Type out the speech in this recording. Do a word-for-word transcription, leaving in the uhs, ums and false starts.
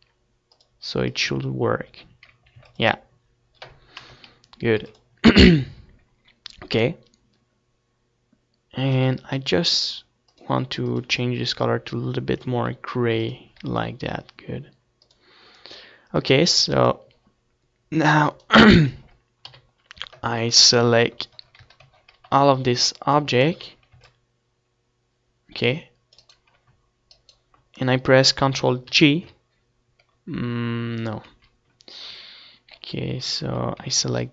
So it should work. Yeah, good. Okay, and I just want to change this color to a little bit more gray, like that. Good. Okay, so now I select all of this object, okay, and I press Control G. Mm, no. Okay, so I select